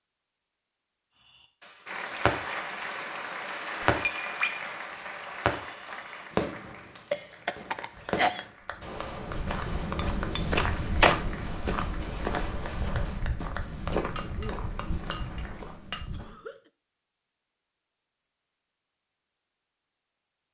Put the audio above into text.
(no speech)